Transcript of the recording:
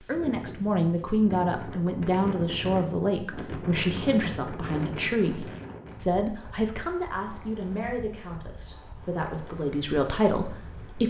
Early next morning the Queen got up and went down to the shore of the lake, where she hid herself behind a tree, and said, "I have come to ask you to marry the Countess," for that was the lady's real title, "if